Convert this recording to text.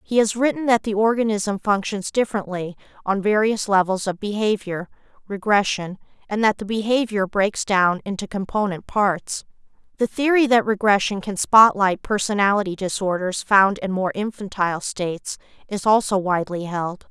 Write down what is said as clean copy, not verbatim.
He has written that the organism functions differently on various levels of behavior, regression, and that the behavior breaks down into component parts. The theory that regression can spotlight personality disorders found in more infantile states is also widely held.